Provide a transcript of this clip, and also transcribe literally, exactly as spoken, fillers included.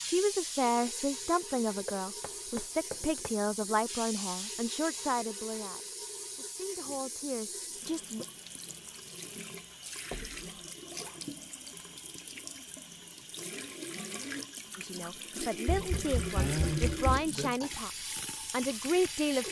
She was a fair, sweet dumpling of a girl, with thick pigtails of light brown hair and short-sighted blue eyes, that seemed to hold tears just... you know, but little cake ones with brown shiny tops, and a great deal of